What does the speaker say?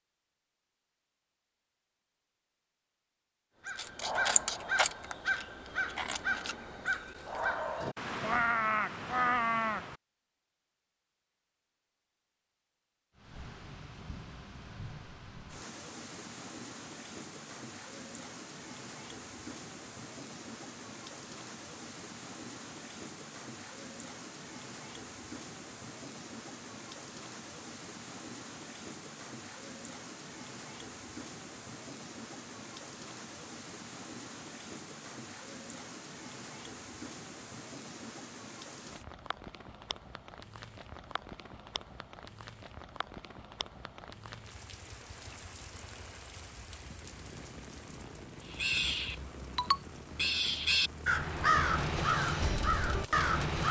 (no speech)